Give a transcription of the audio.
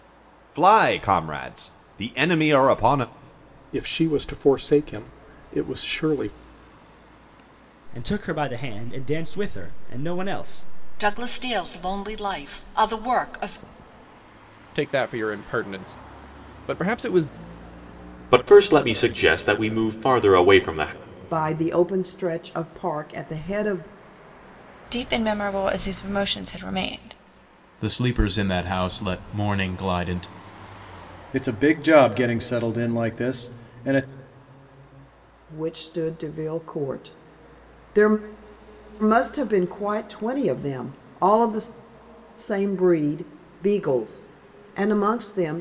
Fly, comrades! The enemy are upon us. If she was to forsake him, it was surely... And took her by the hand and danced with her, and no one else. Douglas Dale's lonely life are the work of... Take that for your impertinence. But perhaps it was... But first let me suggest that we move farther away from that. By the open stretch of park at the head of... Deep and memorable as his emotions had remained. The sleepers in that house let morning glide into... It's a big job getting settled in like this, and it... Which stood Deville Court. There must have been quite 20 of them, all of the same breed, beagles, and amongst them